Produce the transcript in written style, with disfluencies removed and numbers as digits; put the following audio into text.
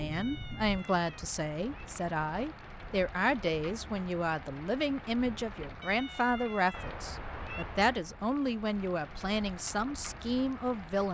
man, I am glad to say," said I. "There are days when you are the living image of your grandfather Raffles, but that is only when you are planning some scheme of villainy.